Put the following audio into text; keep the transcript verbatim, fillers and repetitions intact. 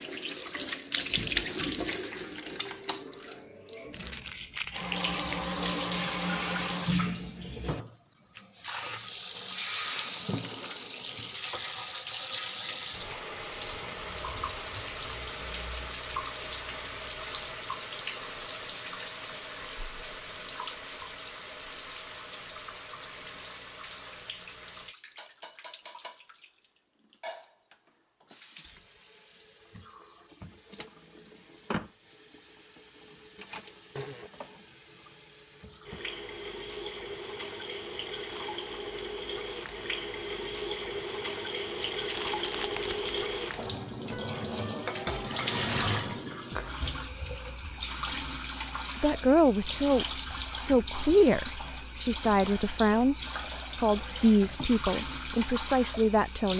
That girl was so, so queer, she sighed with a frown, called these people in precisely that tone